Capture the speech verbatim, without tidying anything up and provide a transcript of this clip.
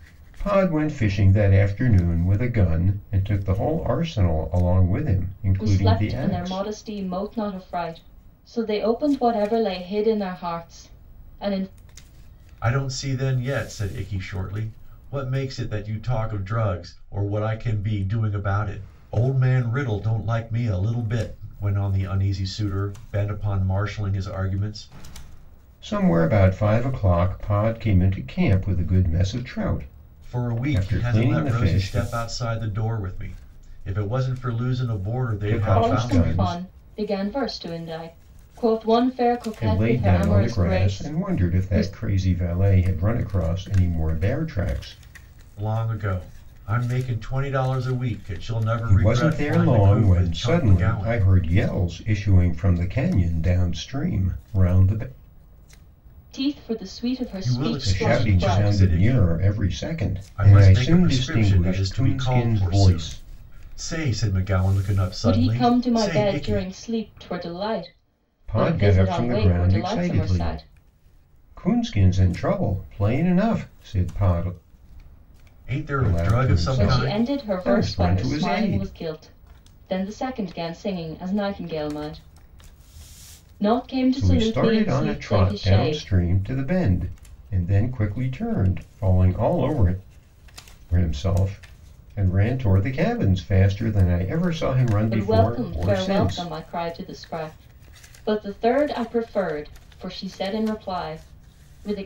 Pod went fishing that afternoon with a gun and took the whole arsenal along with him, including the axe. Who slept in their modesty, mote not of fright. So they opened whatever lay hid in their hearts, and in... I don't see then yet, said Ikey shortly. What makes it that you talk of drugs, or what I can be doing about it? Old man Riddle don't like me a little bit, went on the uneasy suitor, bent upon marshalling his arguments. Somewhere about five o'clock, Pod came into camp with a good mess of trout. For a week, After he hasn't let Rosie fish, step outside the door with me. If it wasn't for losing a boarder, they'd have found fun began first to indict. Quoth one fair coquette and laid down on the grass grace, and wondered if that crazy valet had run across any more bear tracks. Long ago. I'm making twenty dollars a week, and she'll never regret. He wasn't there long when suddenly I heard yells issuing from the canyon downstream, round the bay. Teeth for the sweet of her speech. The shouting sounded nearer every second, and I soon distinguished Coonskin's voice. Say, said McGowan, looking up suddenly. Would he come to my Say, bed Ikey. during sleep, 'twere delight. Pod got up from the ground excitedly. Coonskin's in trouble, plain enough, said Pod. Ain't there a drug of some kind? She ended her verse by her smiling with guilt. Then the second began singing, as Nightingale might. Naught came to so salute we started on a trot like downstream to the bend, and then quickly turned, falling all over it for himself, and ran toward the cabins faster than I ever saw him run but before welcome, or fair since. Welcome, I cried to the scrap. But the third I preferred, for she said in reply,